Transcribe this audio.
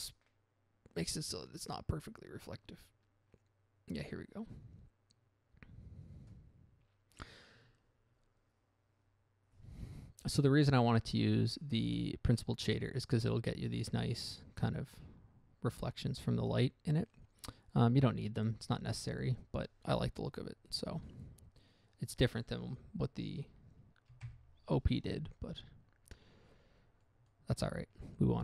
makes it so that it's not perfectly reflective. Yeah, here we go. So the reason I wanted to use the principled shader is because it'll get you these nice kind of reflections from the light in it. You don't need them, it's not necessary, but I like the look of it. So it's different than what the OP did, but that's all right. We want